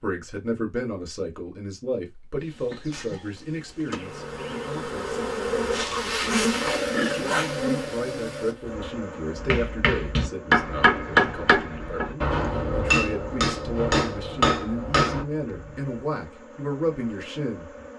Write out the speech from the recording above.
Briggs had never been on a cycle in his life, but he felt his driver's inexperience ride that dreadful machine of yours day after day, said Miss Allen of the costume department. Try at least to walk the machine in an easy manner, and whack, you are rubbing your shin.